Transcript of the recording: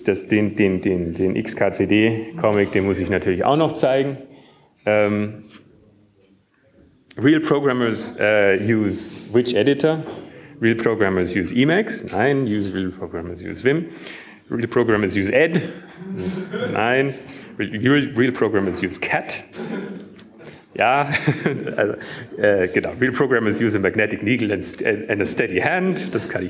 Den XKCD-Comic, den muss ich natürlich auch noch zeigen. Real programmers use which editor? Real programmers use Emacs? Nein. Real programmers use Vim? Real programmers use Ed? Nein. Real programmers use Cat? Ja, also, genau. Real programmers use a magnetic needle and a steady hand. Das kann ich